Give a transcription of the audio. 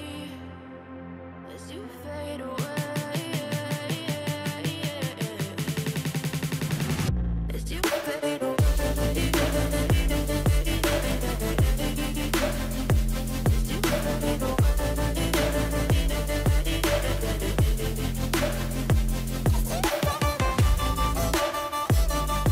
as you fade away, as you fade away.